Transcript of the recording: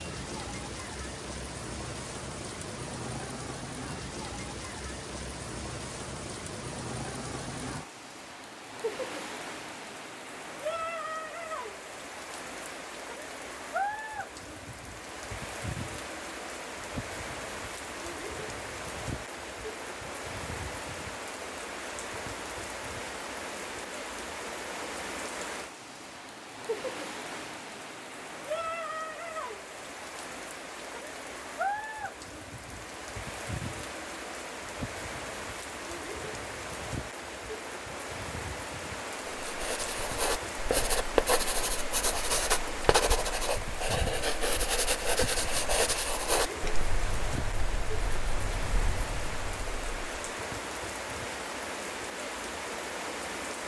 (no speech)